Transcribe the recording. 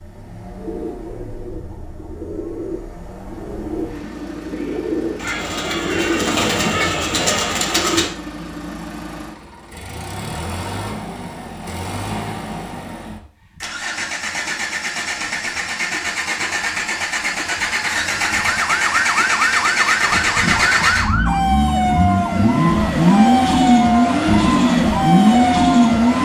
(no speech)